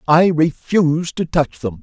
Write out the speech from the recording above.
I refuse to touch them.